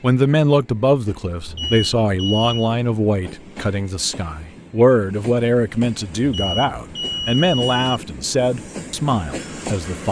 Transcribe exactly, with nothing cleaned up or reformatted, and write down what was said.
When the men looked above the cliffs, they saw a long line of white cutting the sky. Word of what Eric meant to do got out, and men laughed and said, smiled as the